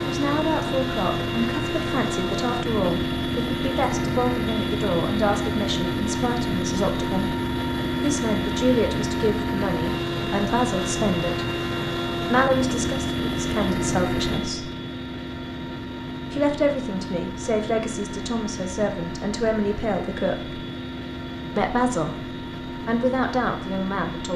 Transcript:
It was now about 4 o'clock, and Cuthbert fancied that after all it would be best to boldly ring at the door and ask admission in spite of Mrs. Octagon. This meant that Juliet was to give the money, and Basil spend it. Mallow was disgusted with his candid selfishness. She left everything to me, save legacies to Thomas, her servant, and to Emily Pale, the cook. Met Basil, and without doubt the young man had told